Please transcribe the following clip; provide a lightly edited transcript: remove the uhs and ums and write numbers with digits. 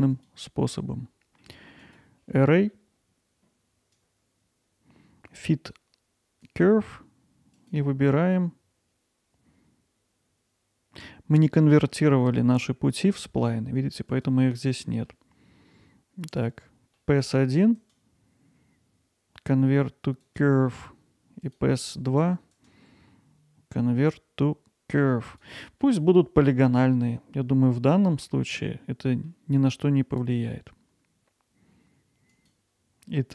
способом. Array fit curve и выбираем. Мы не конвертировали наши пути в сплайны, видите, поэтому их здесь нет. Так, PS1 convert to curve и PS2 convert to curve. Пусть будут полигональные. Я думаю, в данном случае это ни на что не повлияет. Итак.